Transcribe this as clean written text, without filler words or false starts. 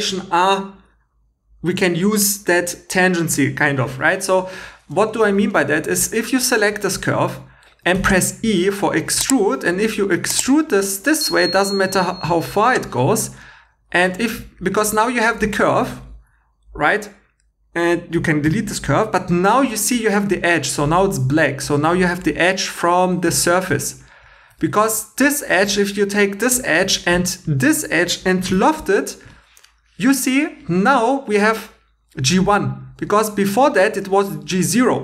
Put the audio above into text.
we can use that tangency kind of, right? So what do I mean by that is if you select this curve and press E for extrude, and if you extrude this way, it doesn't matter how far it goes. And because now you have the curve, right? And you can delete this curve, but now you see you have the edge. So now it's black. So now you have the edge from the surface. Because this edge, if you take this edge and loft it, you see now we have G1, because before that it was G0.